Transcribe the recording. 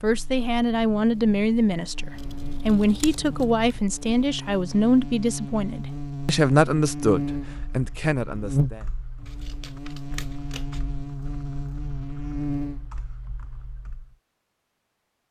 First they had it I wanted to marry the minister, and when he took a wife in Standish, I was known to be disappointed. I have not understood, and cannot understand.